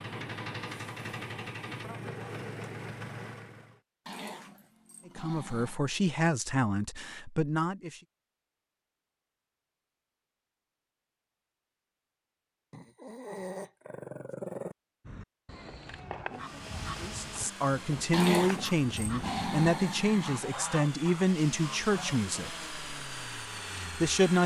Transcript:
Come of her, for she has talent, but not if she... Tastes are continually changing, and that the changes extend even into church music. This should not